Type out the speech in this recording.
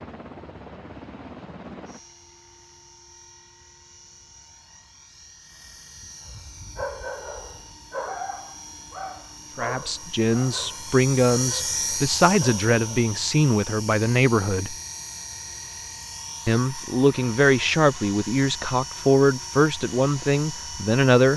Traps, gins, spring guns, besides a dread of being seen with her by the neighborhood. Him, looking very sharply with ears cocked forward, first at one thing, then another,